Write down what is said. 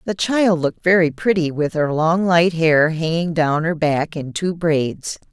The child looked very pretty with her long light hair hanging down her back in 2 braids.